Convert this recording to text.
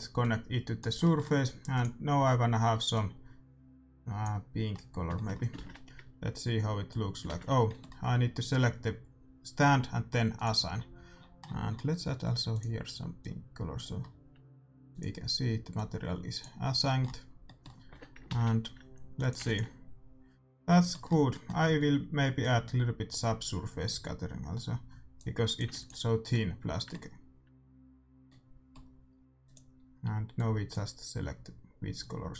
connect it to the surface, and now I'm gonna have some pink color maybe. Let's see how it looks like. Oh, I need to select the stand and then assign. And let's add also here some pink color so we can see the material is assigned. And let's see. That's good. I will maybe add a little bit subsurface scattering also, because it's so thin plastic. And now we just select which colors